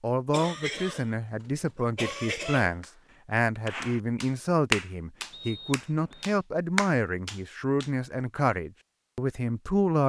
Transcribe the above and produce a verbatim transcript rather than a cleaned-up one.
Although the prisoner had disappointed his plans and had even insulted him, he could not help admiring his shrewdness and courage. With him two large